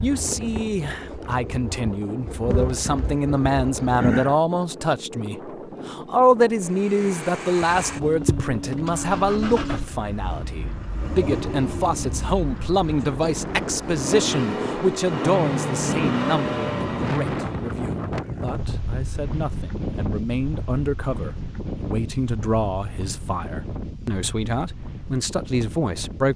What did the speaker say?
You see, I continued, for there was something in the man's manner that almost touched me. All that is needed is that the last words printed must have a look of finality. Bigot and Fawcett's home plumbing device exposition, which adorns the same number of the great review. But I said nothing and remained undercover, waiting to draw his fire. No, sweetheart. When Stutley's voice broke